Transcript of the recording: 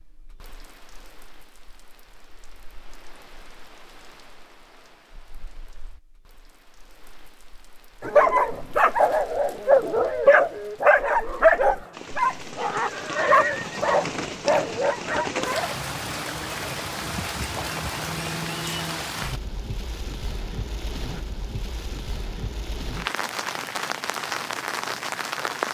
(no speech)